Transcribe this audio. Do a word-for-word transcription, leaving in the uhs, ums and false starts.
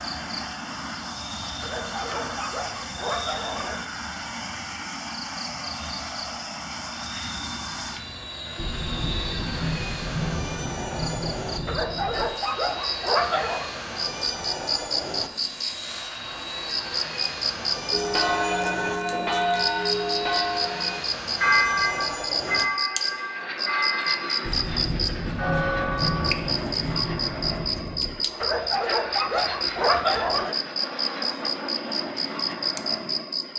(no speech)